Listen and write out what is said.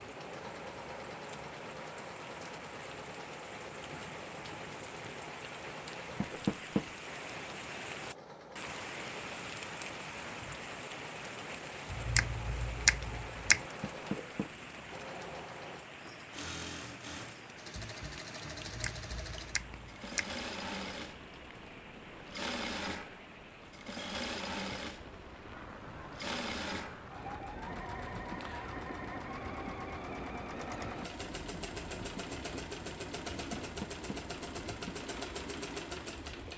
(no speech)